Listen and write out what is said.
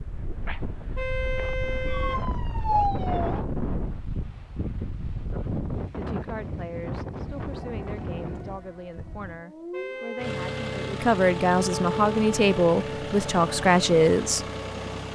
The two card players, still pursuing their game doggedly in the corner, where they had completely covered Giles' mahogany table with chalk scratches.